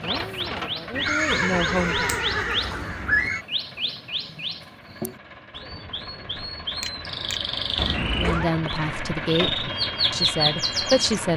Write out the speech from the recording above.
No không. Down the path to the gate, she said